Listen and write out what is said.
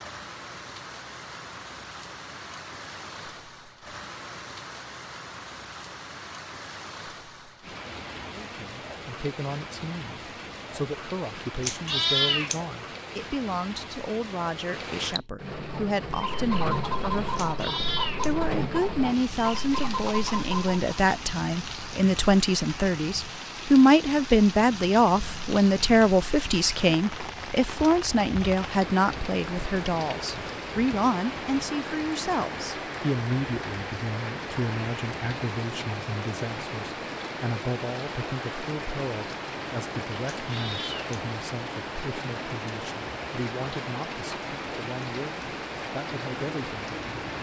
Acre had taken on its name, so that her occupation was verily gone. It belonged to Old Roger, a shepherd, who had often worked for her father. There were a good many thousands of boys in England at that time, in the 20s and 30s, who might have been badly off when the terrible 50s came if Florence Nightingale had not played with her dolls. Read on and see for yourselves. He immediately began to imagine aggravations and disasters, and above all to think of her peril as the direct means for himself of personal privation. But he wanted not to speak the wrong word. That would make everything better.